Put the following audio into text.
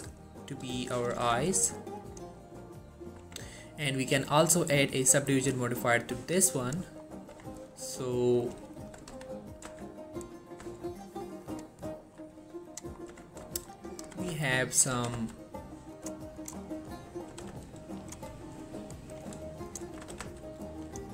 to be our eyes. And we can also add a subdivision modifier to this one. So we have some